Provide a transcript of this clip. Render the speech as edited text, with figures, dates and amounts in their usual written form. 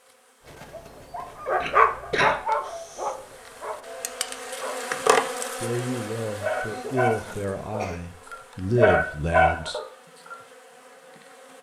Fare you well, but ill fare I. Live, lads.